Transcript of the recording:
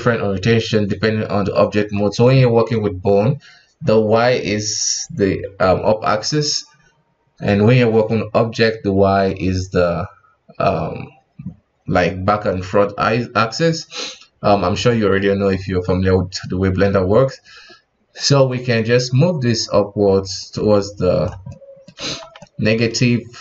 different orientation depending on the object mode. So when you're working with bone, the Y is the up axis, and when you're working with object, the Y is the like back and front axis. I'm sure you already know if you're familiar with the way Blender works. So we can just move this upwards towards the negative